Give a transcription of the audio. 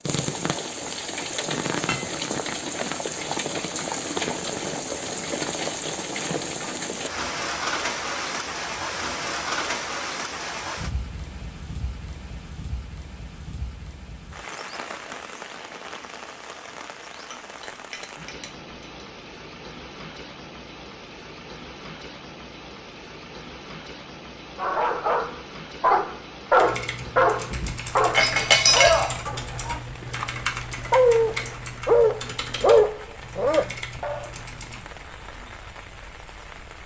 (no speech)